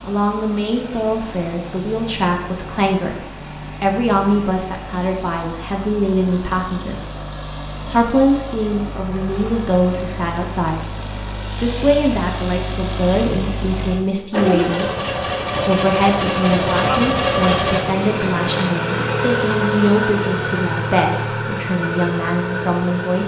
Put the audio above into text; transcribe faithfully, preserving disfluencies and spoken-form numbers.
Along the main thoroughfares, the wheel track was clangorous. Every omnibus that clattered by was heavily laden with passengers. Tarpaulins gleamed over the knees of those who sat outside. This way and that the lights were blurred into a misty radiance. Overhead was mere blackness, whence descended the lashing wind. There was no business to be out of bed, returned the young man with a grumbling voice.